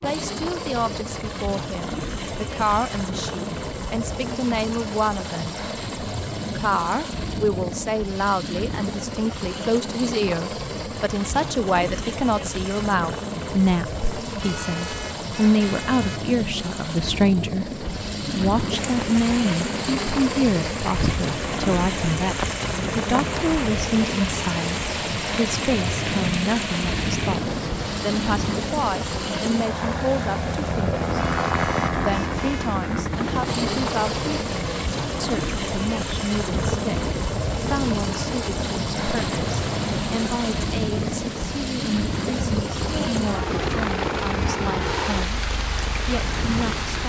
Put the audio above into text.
Place two of the objects before him, the car and the sheep, and speak the name of one of them. Car, we will say loudly and distinctly close to his ear, but in such a way that he cannot see your mouth. "Now," he said, when they were out of earshot of the stranger, "watch that man and keep him here at Frostburg till I come back." The doctor listened in silence, his face telling nothing of his thoughts. Then pat him twice, and make him hold up 2 fingers. Then 3 times, and have him put up 3 fingers. Search for the much needed stick, found one suited to his purpose, and by its aid succeeded in decreasing still more the strength of his light tongue. Yet could not stop